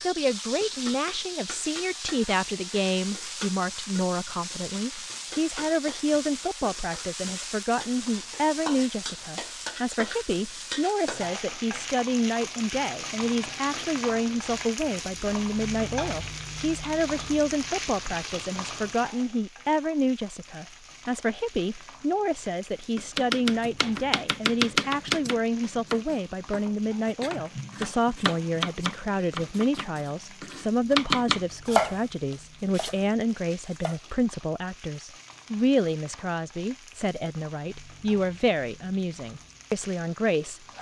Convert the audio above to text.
There'll be a great gnashing of senior teeth after the game, remarked Nora confidently. He's head over heels in football practice and has forgotten he ever knew Jessica. As for Hippie, Nora says that he's studying night and day, and that he's actually wearing himself away by burning the midnight oil. He's head over heels in football practice and has forgotten he ever knew Jessica. As for Hippie, Nora says that he's studying night and day, and that he's actually wearing himself away by burning the midnight oil. The sophomore year had been crowded with many trials, some of them positive school tragedies, in which Anne and Grace had been the principal actors. "Really, Miss Crosby," said Edna Wright, "you are very amusing." Seriously on Grace,